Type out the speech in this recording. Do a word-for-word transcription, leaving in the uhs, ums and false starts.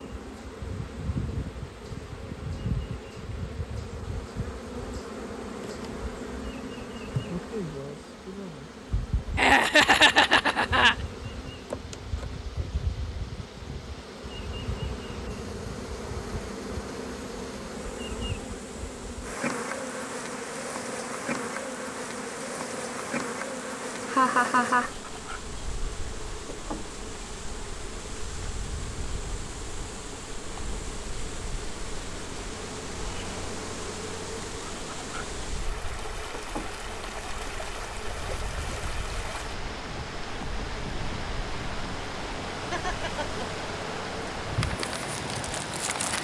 Hahaha.